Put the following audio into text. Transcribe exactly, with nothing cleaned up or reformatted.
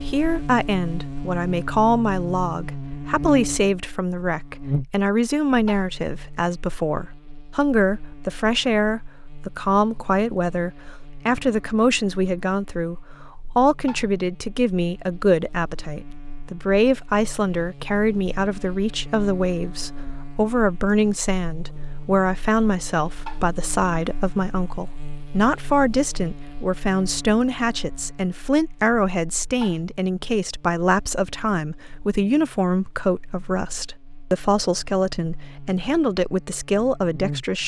Here I end what I may call my log, happily saved from the wreck, and I resume my narrative as before. Hunger, the fresh air, the calm, quiet weather, after the commotions we had gone through, all contributed to give me a good appetite. The brave Icelander carried me out of the reach of the waves, over a burning sand, where I found myself by the side of my uncle. Not far distant were found stone hatchets and flint arrowheads stained and encased by lapse of time with a uniform coat of rust. The fossil skeleton, and handled it with the skill of a dexterous